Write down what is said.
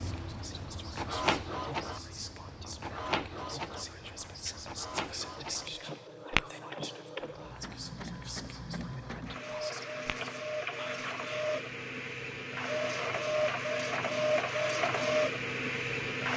(no speech)